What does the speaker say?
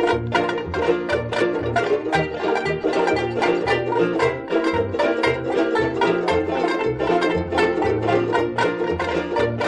(no speech)